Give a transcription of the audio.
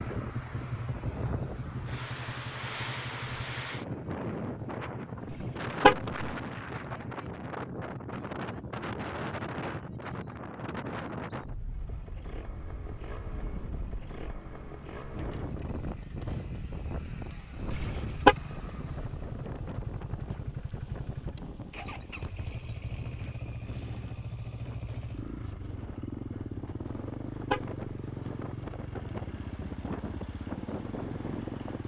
(no speech)